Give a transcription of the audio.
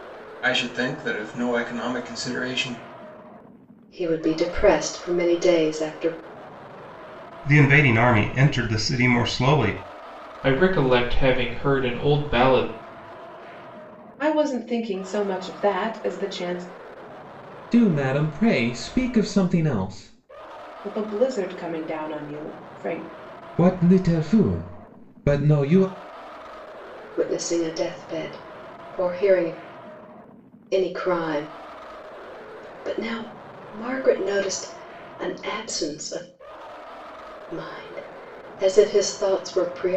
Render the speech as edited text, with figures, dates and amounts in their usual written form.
I should think that if no economic consideration... He would be depressed for many days after... The invading army entered the city more slowly. I recollect having heard an old ballad. I wasn't thinking so much of that as the chance... Do, madam, pray, speak of something else. With a blizzard coming down on you, Frank. What little fool? But no, you... Witnessing a deathbed, or hearing any crime. But now, Margaret noticed an absence of mind, as if his thoughts were